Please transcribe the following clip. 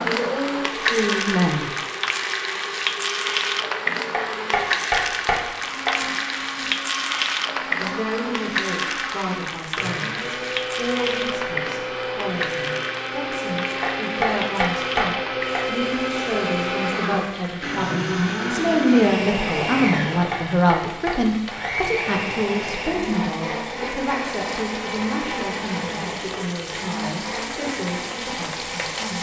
Amen. The throne of the God of our fathers, all principles follows him. Excellent with bare arms cropped, leaning his shoulders against the belt-headed cavalry. It's no mere mythical animal like the heraldic griffin, but an actual sporting dog. Its erect stature is a natural camouflage between those smiling, bristles, and the